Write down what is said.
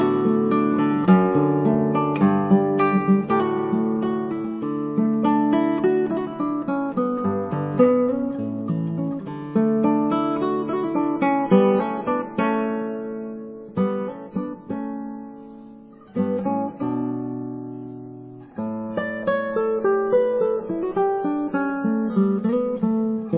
(no speech)